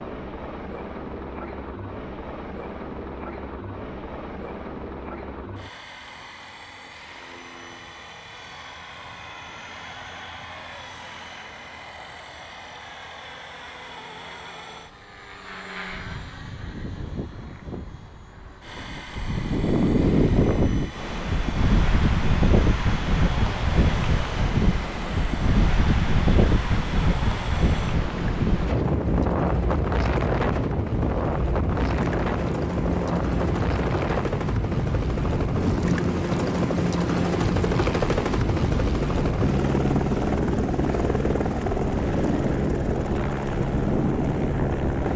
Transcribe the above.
(no speech)